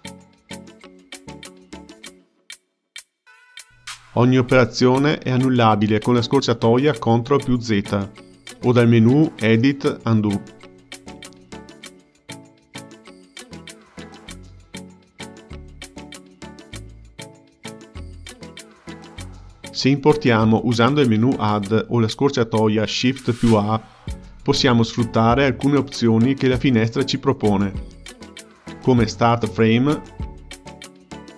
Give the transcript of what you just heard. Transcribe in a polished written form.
Ogni operazione è annullabile con la scorciatoia CTRL+Z o dal menu Edit Undo. Se importiamo usando il menu Add o la scorciatoia Shift+A, possiamo sfruttare alcune opzioni che la finestra ci propone, come Start Frame,